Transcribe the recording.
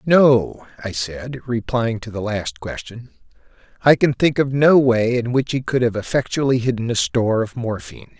"No," I said, replying to the last question. "I can think of no way in which he could have effectually hidden a store of morphine.